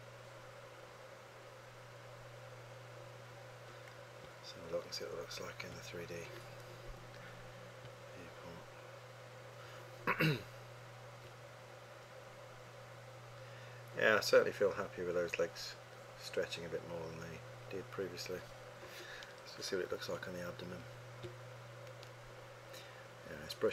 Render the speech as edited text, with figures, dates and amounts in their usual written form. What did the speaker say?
So look and see what it looks like in the 3D viewport. Yeah, I certainly feel happy with those legs stretching a bit more than they did previously. Let's see what it looks like on the abdomen. Yeah, it's